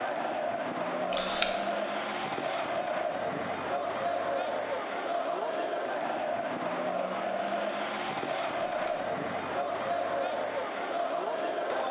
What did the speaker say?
(no speech)